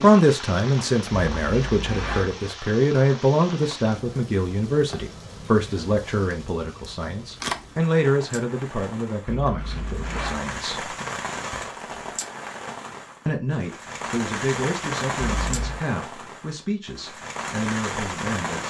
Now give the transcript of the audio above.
Around this time, and since my marriage, which had occurred at this period, I had belonged to the staff of McGill University, first as lecturer in political science, and later as head of the Department of Economics and Political Science. And at night, there was a big oyster supper in Smith's Cab, with speeches, and America's band